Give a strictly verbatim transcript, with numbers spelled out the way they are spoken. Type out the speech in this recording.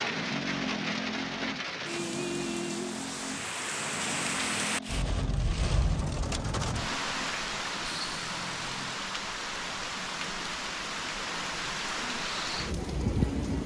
(no speech)